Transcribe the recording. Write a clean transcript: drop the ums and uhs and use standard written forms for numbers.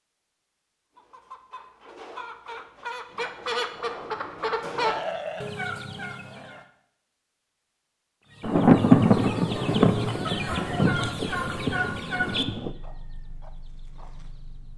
(no speech)